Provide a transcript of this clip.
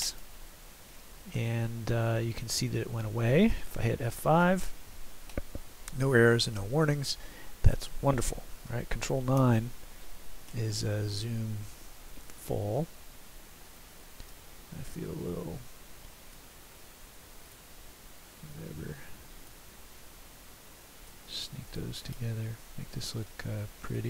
and you can see that it went away. If I hit F5, no errors and no warnings. That's wonderful. All right, Control 9 is zoom full. I feel a little whatever. Sneak those together, make this look pretty.